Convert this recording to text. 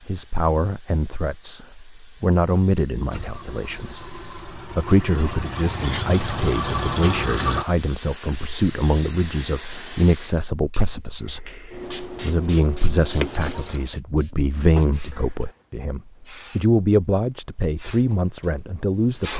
His power and threats were not omitted in my calculations. A creature who could exist in ice caves of the glaciers and hide himself from pursuit among the ridges of inaccessible precipices was a being possessing faculties it would be vain to cope with to him. But you will be obliged to pay 3 months' rent and to lose the